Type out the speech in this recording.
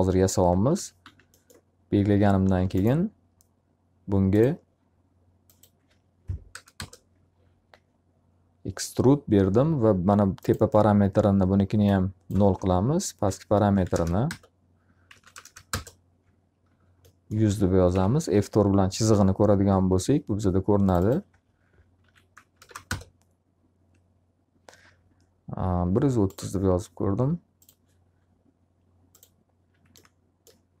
hozir yasayapmiz. Belgilaganimdan keyin bunga extrude berdim va mana tepa parametrini bunikini ham 0 qilamiz. Pastki parametrini 100 deb yozamiz. F4 bilan chizig'ini ko'radigan bo'lsak, bu bizda ko'rinadi. 130 deb yozib ko'rdim.